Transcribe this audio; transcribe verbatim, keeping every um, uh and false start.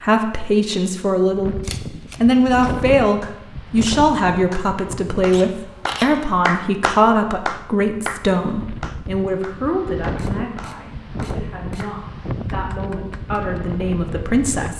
Have patience for a little, and then without fail, you shall have your puppets to play with. Thereupon he caught up a great stone, and would have hurled it at the magpie, if it had not, at that moment, uttered the name of the princess.